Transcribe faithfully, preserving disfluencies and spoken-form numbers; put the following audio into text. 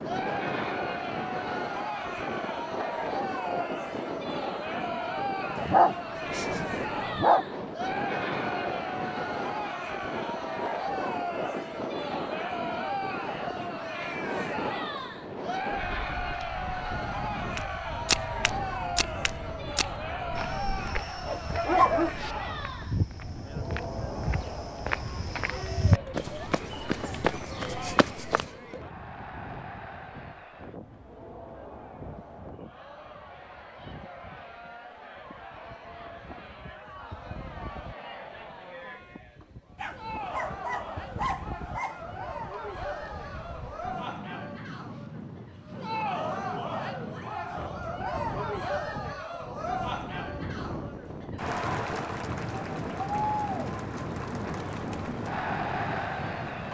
(no speech)